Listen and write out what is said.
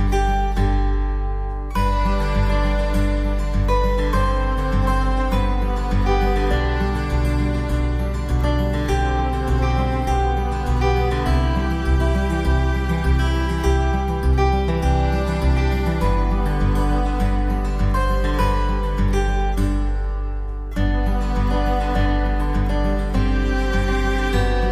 (no speech)